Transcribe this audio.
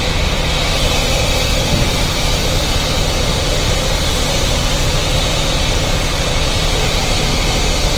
(no speech)